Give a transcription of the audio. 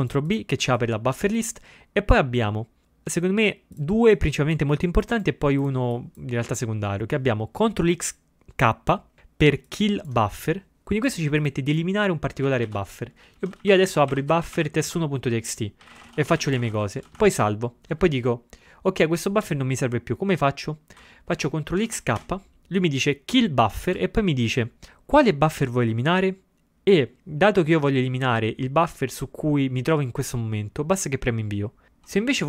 CTRL B che ci apre la buffer list, e poi abbiamo, secondo me, due principalmente molto importanti e poi uno in realtà secondario, che abbiamo CTRL XK per kill buffer, quindi questo ci permette di eliminare un particolare buffer. Io adesso apro i buffer test1.txt e faccio le mie cose, poi salvo e poi dico ok, questo buffer non mi serve più, come faccio? Faccio CTRL XK, lui mi dice kill buffer e poi mi dice quale buffer vuoi eliminare, e dato che io voglio eliminare il buffer su cui mi trovo in questo momento, basta che premo invio. Se invece